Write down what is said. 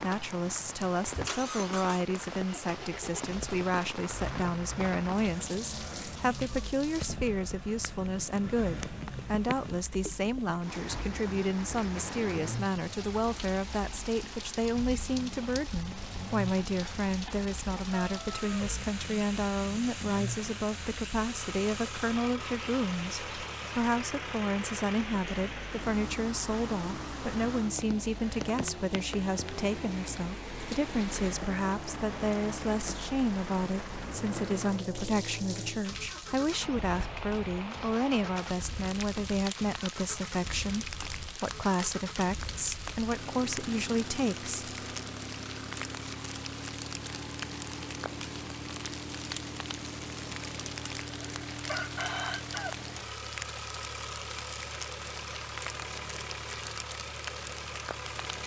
Naturalists tell us that several varieties of insect existence we rashly set down as mere annoyances have their peculiar spheres of usefulness and good, and doubtless these same loungers contribute in some mysterious manner to the welfare of that state which they only seem to burden. Why, my dear friend, there is not a matter between this country and our own that rises above the capacity of a colonel of dragoons. Our house at Florence is uninhabited, the furniture is sold off, but no one seems even to guess whither she has betaken herself. The difference is, perhaps, that there is less shame about it, since it is under the protection of the Church. I wish you would ask Brodie, or any of our best men, whether they have met with this affection, what class it affects, and what course it usually takes.